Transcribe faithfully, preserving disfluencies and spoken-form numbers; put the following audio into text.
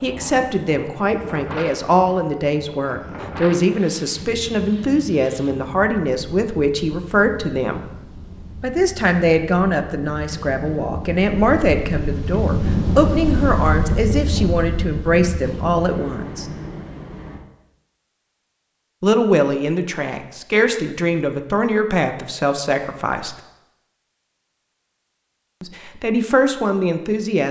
He accepted them, quite frankly, as all in the day's work. There was even a suspicion of enthusiasm in the heartiness with which he referred to them. By this time they had gone up the nice gravel walk, and Aunt Martha had come to the door, opening her arms as if she wanted to embrace them all at once. Little Willie, in the track, scarcely dreamed of a thornier path of self-sacrifice. That he first won the enthusiasm